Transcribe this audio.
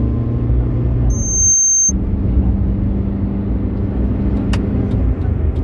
(no speech)